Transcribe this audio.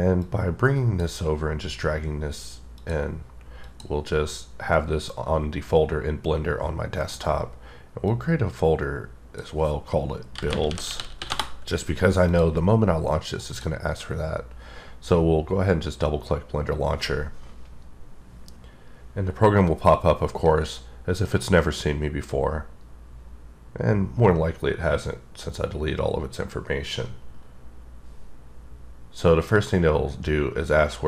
And by bringing this over and just dragging this in, we'll just have this on the folder in Blender on my desktop. And we'll create a folder as well, call it builds, just because I know the moment I launch this, it's going to ask for that. So we'll go ahead and just double click Blender Launcher. And the program will pop up, of course, as if it's never seen me before. And more than likely it hasn't, since I deleted all of its information. So the first thing they'll do is ask